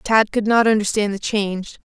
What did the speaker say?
Tad could not understand the change,